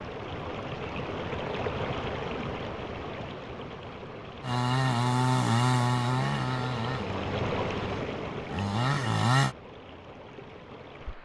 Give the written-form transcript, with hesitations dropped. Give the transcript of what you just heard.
(no speech)